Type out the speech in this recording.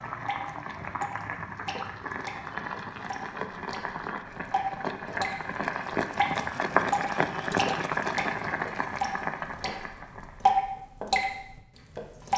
(no speech)